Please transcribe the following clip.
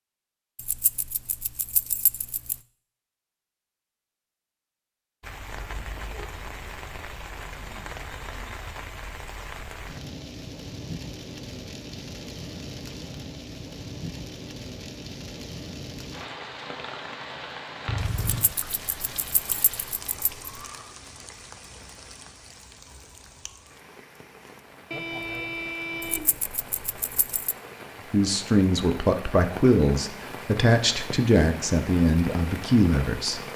These strings were plucked by quills attached to jacks at the end of the key levers.